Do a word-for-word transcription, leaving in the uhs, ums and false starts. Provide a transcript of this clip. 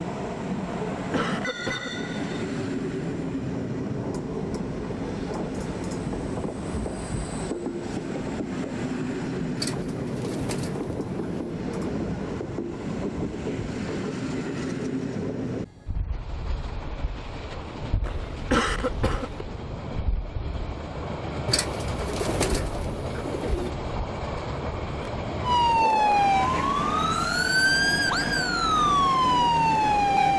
(no speech)